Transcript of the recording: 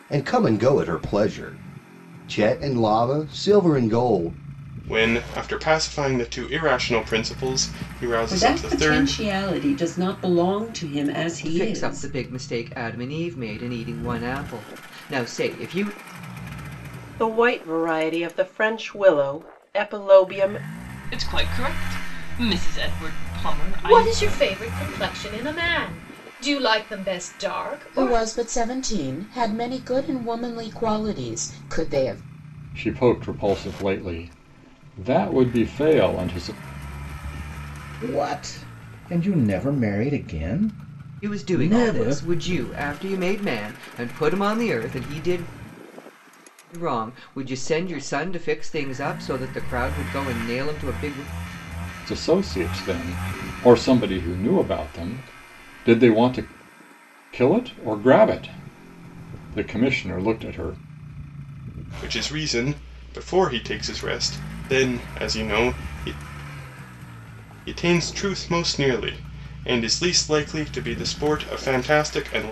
and come and go at her pleasure. Jet and lava, silver and gold. When, after pacifying the two irrational principles, he rouses up the third... That potentiality does not belong to him as he is. Fix up the big mistake Adam and Eve made in eating one apple. Now say, if you... The white variety of the French willow, Epilobium... It's quite correct, Mrs. Edward Plummer. What is your favorite complexion in a man? Do you like them best dark, or... Who was but 17, had many good and womanly qualities. Could they have... She poked Repulsive lightly. That would be fail unto... What? And you never married again? He was doing all this, would you, after you made man, and put him on the earth, and he did wrong, would you send your son to fix things up so that the crowd would go and nail him to a big... Associates, then, or somebody who knew about them. Did they want to kill it or grab it? The commissioner looked at her. Which is reason, before he takes his rest, then, as you know, he attains truth most nearly, and is least likely to be the sport of fantastic and